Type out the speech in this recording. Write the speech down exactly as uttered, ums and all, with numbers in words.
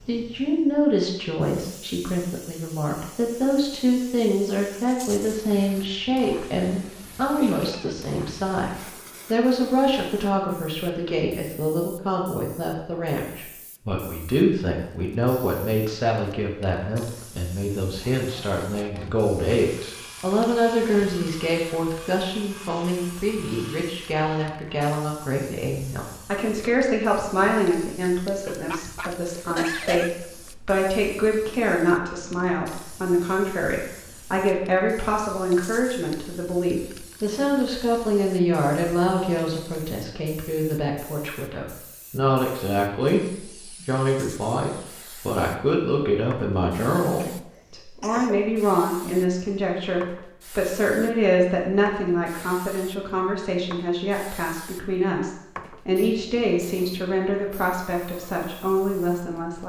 "Did you notice, Joyce," she presently remarked, "that those two things are exactly the same shape and almost the same size?" There was a rush of photographers toward the gate as the little convoy left the ranch. "But we do think we know what made Sally give that milk and made those hens start laying the gold eggs." Eleven other Guernseys gave forth gushing, foaming, creamy, rich gallon after gallon of great egg milk. I can scarcely help smiling at the implicitness of this honest faith, but I take good care not to smile. On the contrary, I give every possible encouragement to the belief. The sound of scuffling in the yard and loud yells of protest came through the back porch window. "Not exactly," Johnny replied, "but I could look it up in my journal." Or I may be wrong in this conjecture, but certain it is that nothing like confidential conversation has yet passed between us, and each day seems to render the prospect of such only less and less likely.